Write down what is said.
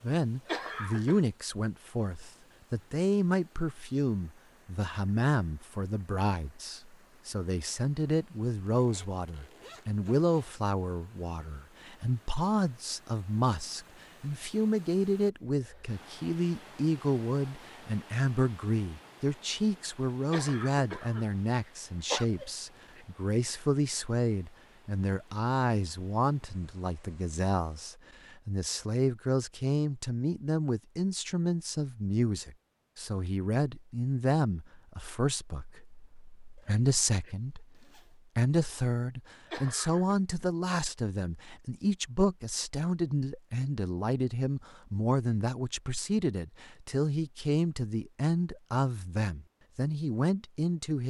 Then the eunuchs went forth, that they might perfume the hammam for the brides. So they scented it with rose water, and willow flower water, and pods of musk, and fumigated it with kakili eaglewood and ambergris. Their cheeks were rosy red, and their necks and shapes gracefully swayed, and their eyes wantoned like the gazelles. And the slave girls came to meet them with instruments of music. So he read in them a first book, and a second, and a third, and so on to the last of them. And each book astounded and delighted him more than that which preceded it, till he came to the end of them. Then he went into his